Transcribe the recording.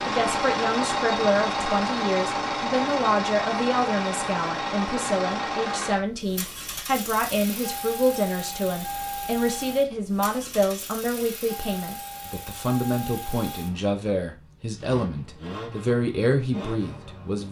a desperate young scribbler of 20 years, had been the lodger of the elder Miss Gallant, and Priscilla, aged 17, had brought in his frugal dinners to him, and receipted his modest bills on their weekly payment. But the fundamental point in Javert, his element, the very air he breathed, was